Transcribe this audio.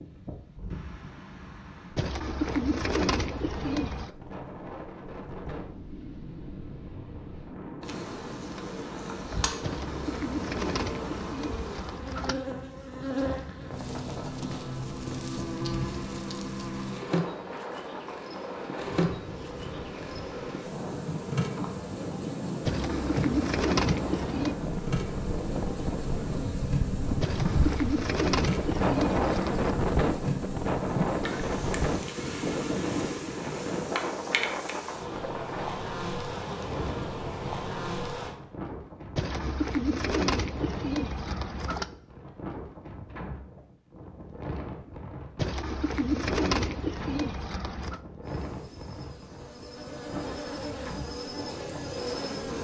(no speech)